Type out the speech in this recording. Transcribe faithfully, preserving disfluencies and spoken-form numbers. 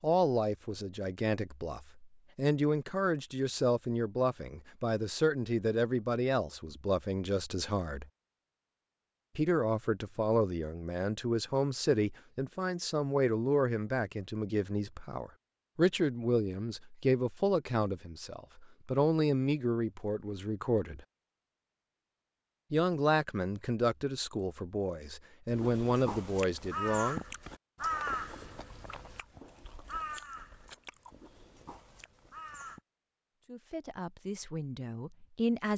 All life was a gigantic bluff, and you encouraged yourself in your bluffing by the certainty that everybody else was bluffing just as hard. Peter offered to follow the young man to his home city and find some way to lure him back into McGivney's power. Richard Williams gave a full account of himself, but only a meager report was recorded. Young Lackman conducted a school for boys, and when one of the boys did wrong, to fit up this window in as